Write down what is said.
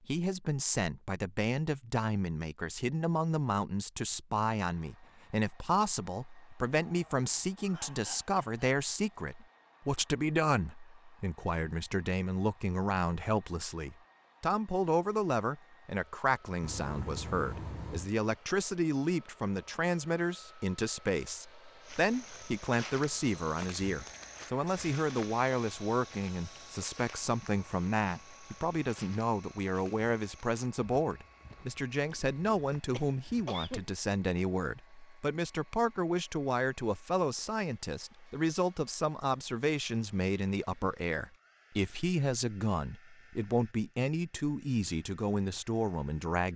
He has been sent by the band of diamond makers hidden among the mountains to spy on me, and if possible, prevent me from seeking to discover their secret." "What's to be done?" inquired Mr. Damon, looking around helplessly. Tom pulled over the lever, and a crackling sound was heard as the electricity leaped from the transmitters into space. Then he clamped the receiver on his ear. So unless he heard the wireless working and suspects something from that, he probably doesn't know that we are aware of his presence aboard. Mr. Jenks had no one to whom he wanted to send any word. But Mr. Parker wished to wire to a fellow scientist the result of some observations made in the upper air. If he has a gun, it won't be any too easy to go in the storeroom and drag